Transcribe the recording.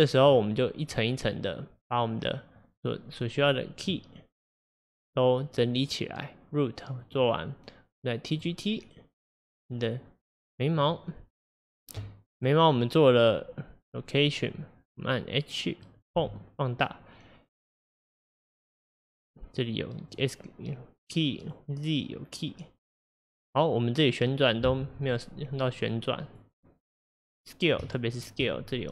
这时候我们就一层一层的把我们的所需要的 key 都整理起来。root 做完，来 tgt 你的眉毛我们做了 location， 我们按 H home 放大，这里有 S key Z 有 key。好，我们这里旋转都没有用到旋转 ，scale 特别是 scale 这里有